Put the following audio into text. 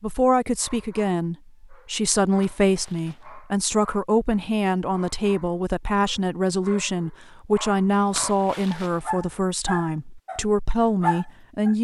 Before I could speak again, she suddenly faced me and struck her open hand on the table with a passionate resolution which I now saw in her for the first time, to repel me and